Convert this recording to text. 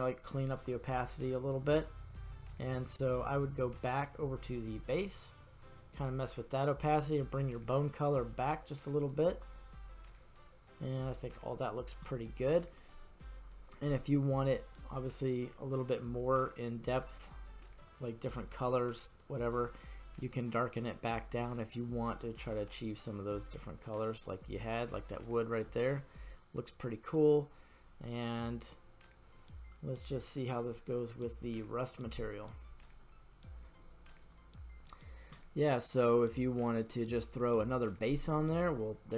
like clean up the opacity a little bit. And so I would go back over to the base, kind of mess with that opacity and bring your bone color back just a little bit. And I think all that looks pretty good. And if you want it obviously a little bit more in depth, like different colors, whatever, you can darken it back down if you want to try to achieve some of those different colors like you had, like that wood right there. Looks pretty cool. And let's just see how this goes with the rust material. Yeah, so if you wanted to just throw another base on there, well,